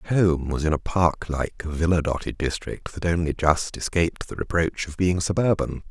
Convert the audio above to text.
Home was in a park-like, villa-dotted district that only just escaped the reproach of being suburban.